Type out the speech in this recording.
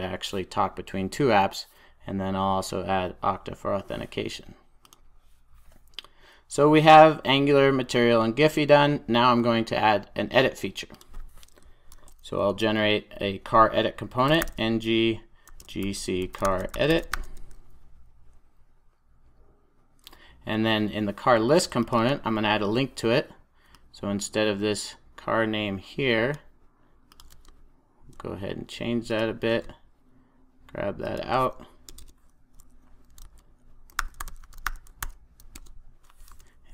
actually talk between two apps, and then I'll also add Okta for authentication. So we have Angular, Material, and Giphy done. Now I'm going to add an edit feature. So I'll generate a car edit component, ng-gc car edit. And then in the car list component, I'm going to add a link to it. So instead of this car name here, go ahead and change that a bit. Grab that out.